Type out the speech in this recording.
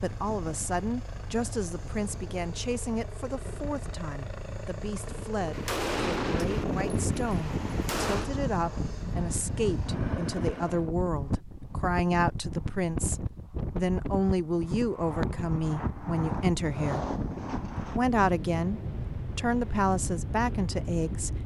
But all of a sudden, just as the prince began chasing it for the 4th time, the beast fled to a great white stone, tilted it up, and escaped into the other world, crying out to the prince, "Then only will you overcome me when you enter here." Went out again, turned the palaces back into eggs,